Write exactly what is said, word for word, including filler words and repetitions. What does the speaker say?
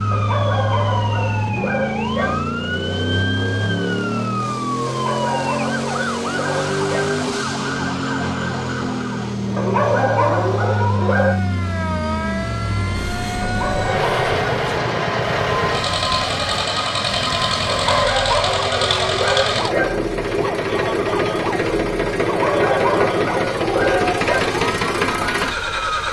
(no speech)